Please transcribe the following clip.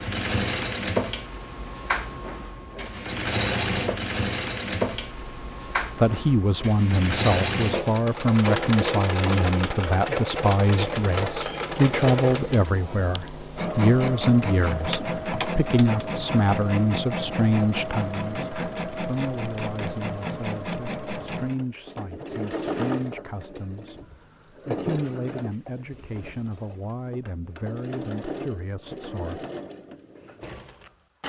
That he was one himself was far from reconciling him to that despised race who traveled everywhere, years and years, picking up smatterings of strange tongues, familiarizing ourselves with strange sights and strange customs, accumulating an education of a wide and varied and curious sort.